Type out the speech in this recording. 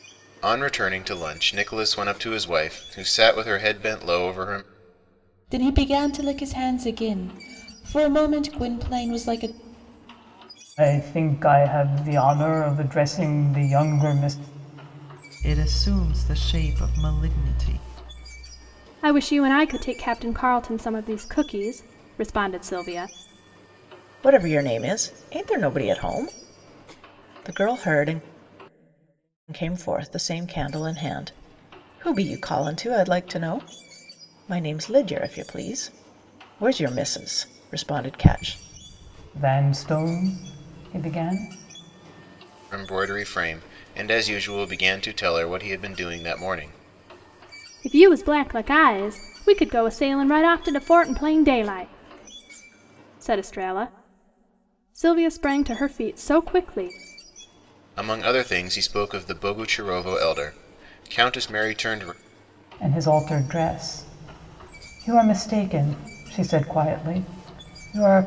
On returning to lunch, Nicholas went up to his wife, who sat with her head bent low over him. Then he began to lick his hands again. For a moment, Gwynplaine was like a... I think I have the honor of addressing the younger Miss... It assumes the shape of malignity. I wish you and I could take Captain Carlton some of these cookies, responded Sylvia. Whatever your name is, ain't there nobody at home? The girl heard and came forth, the same candle in hand. Who be you callin' to, I'd like to know? My name's Lydia, if you please. Where's your missus? Responded Ketch. Vanstone, he began. Embroidery frame, and as usual began to tell her what he had been doing that morning. If you was black like I is, we could go a-sailin' right off to the fort in plain daylight, said Estrella. Sylvia sprang to her feet so quickly. Among other things, he spoke of the Bogucharovo elder. Countess Mary turned... And his altered dress. You are mistaken, she said quietly. You are